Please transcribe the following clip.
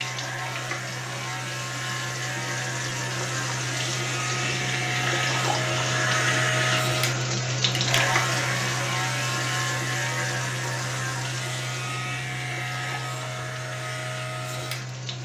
(no speech)